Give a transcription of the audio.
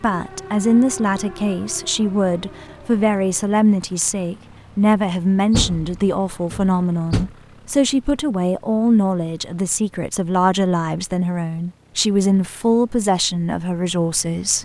But, as in this latter case, she would, for very solemnity's sake, never have mentioned the awful phenomenon. So she put away all knowledge of the secrets of larger lives than her own. She was in full possession of her resources.